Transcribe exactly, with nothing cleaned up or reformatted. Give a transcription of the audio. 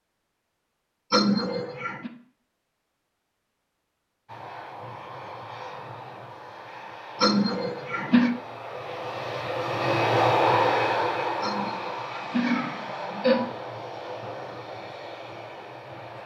(no speech)